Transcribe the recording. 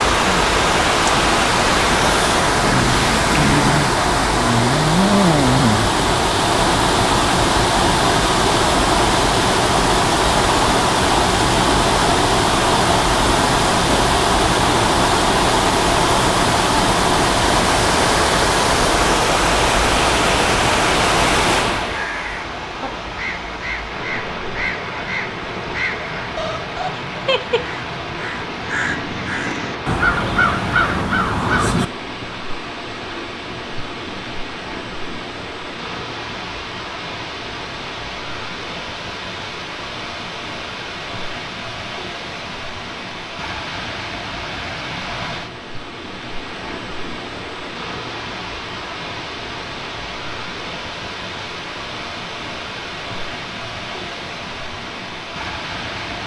(no speech)